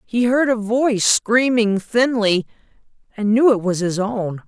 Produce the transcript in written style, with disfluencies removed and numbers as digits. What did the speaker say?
He heard a voice screaming thinly and knew it was his own.